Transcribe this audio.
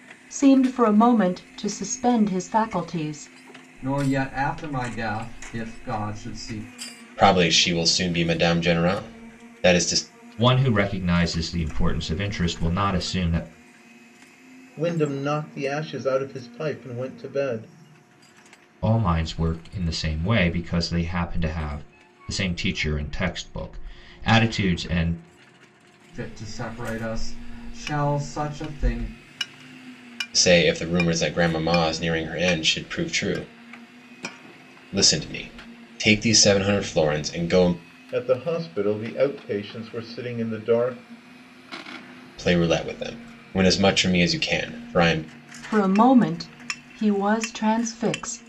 seemed for a moment to suspend his faculties. Nor yet after my death, if God should see. Probably she will soon be Madame General. That is to... One who recognizes the importance of interest will not assume that... Wyndham knocked the ashes out of his pipe and went to bed. All minds work in the same way because they happen to have the same teacher and textbook. Attitudes and... fit to separate us, shall such a thing... Say if the rumors that Grandmamma is nearing her end should prove true. Listen to me. Take these 700 florins and go... At the hospital, the outpatients were sitting in the dark. Play roulette with them. Win as much from me as you can, for I am... For a moment, he was transfixed.